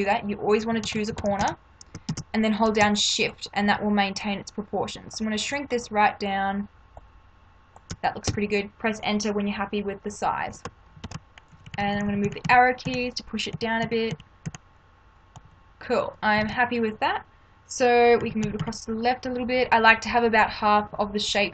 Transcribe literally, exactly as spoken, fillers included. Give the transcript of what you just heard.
do that, you always want to choose a corner and then hold down shift, and that will maintain its proportions. So I'm going to shrink this right down. That looks pretty good. Press enter when you're happy with the size. And I'm going to move the arrow keys to push it down a bit. Cool. I'm happy with that. So we can move it across to the left a little bit. I like to have about half of the shape